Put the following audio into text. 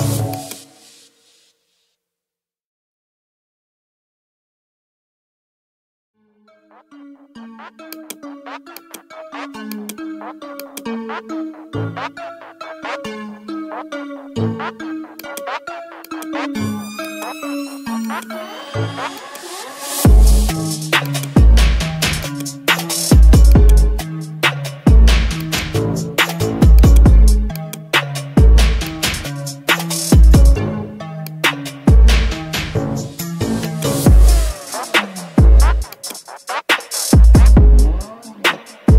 (no speech)